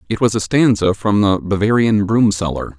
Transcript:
It was a stanza from the Bavarian Broomseller.